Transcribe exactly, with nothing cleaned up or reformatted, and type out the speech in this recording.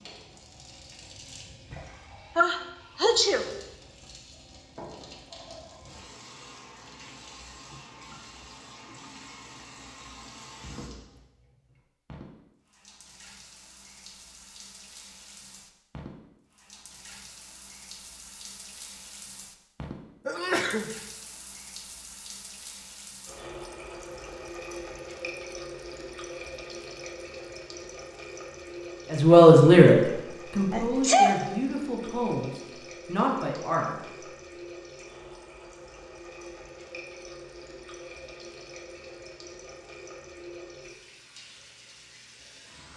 Ah, achoo! As well as lyric, composed their beautiful poems, not by art.